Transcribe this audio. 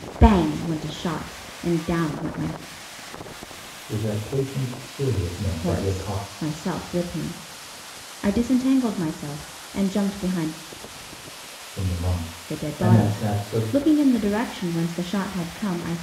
Bang went the shot, and down went my... Is that patient serious now? Yes, myself with him. I disentangled myself and jumped behind the dead body. Looking in the direction whence the shot had come, I